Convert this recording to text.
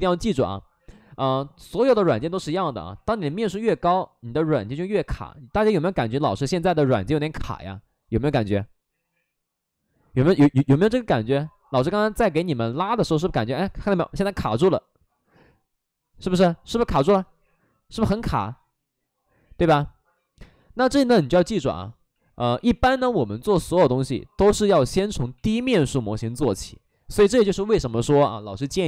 定要记住啊。所有的软件都是一样的啊。当你的面数越高，你的软件就越卡。大家有没有感觉老师现在的软件有点卡呀？有没有感觉？有没有这个感觉？老师刚刚在给你们拉的时候，是不是感觉哎，看到没有？现在卡住了，是不是？是不是卡住了？是不是很卡？对吧？那这呢，你就要记住啊。一般呢，我们做所有东西都是要先从低面数模型做起，所以这就是为什么说啊，老师建议